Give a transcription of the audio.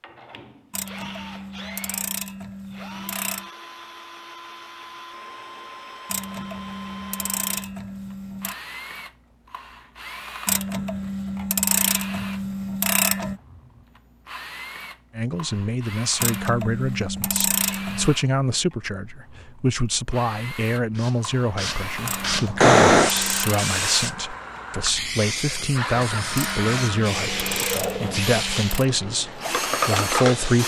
Angles and made the necessary carburetor adjustments, switching on the supercharger, which would supply air at normal zero height pressure to the carburetors throughout my descent. This lay 15,000 feet below the zero height, with the depth in places was a full 3